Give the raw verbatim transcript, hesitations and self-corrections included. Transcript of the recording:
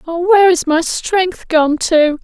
Oh, where is my strength gone to?